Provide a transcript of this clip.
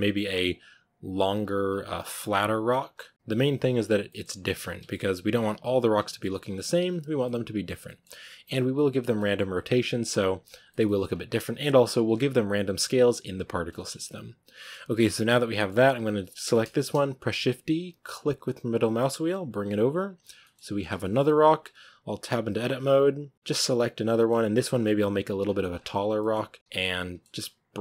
maybe a longer, flatter rock. The main thing is that it's different, because we don't want all the rocks to be looking the same. We want them to be different. And we will give them random rotation, so they will look a bit different. And also we'll give them random scales in the particle system. Okay, so now that we have that, I'm going to select this one, press Shift-D, click with middle mouse wheel, bring it over. So we have another rock. I'll tab into edit mode, just select another one, and this one maybe I'll make a little bit of a taller rock, and just